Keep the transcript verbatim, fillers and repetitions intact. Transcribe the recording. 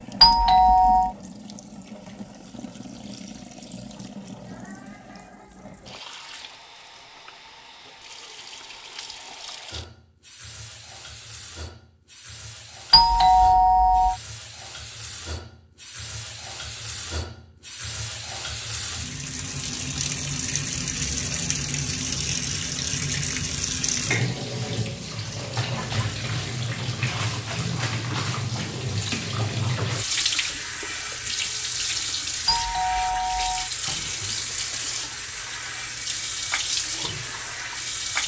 (no speech)